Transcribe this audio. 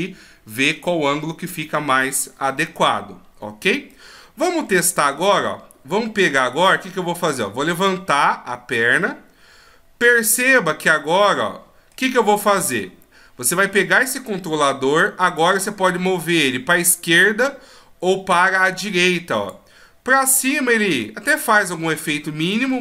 e ver qual ângulo que fica mais adequado, ok? Vamos testar agora, ó. Vamos pegar agora, o que eu vou fazer? Ó? Vou levantar a perna. Perceba que agora, ó, o que eu vou fazer? Você vai pegar esse controlador, agora você pode mover ele para a esquerda ou para a direita, ó. Para cima ele até faz algum efeito mínimo,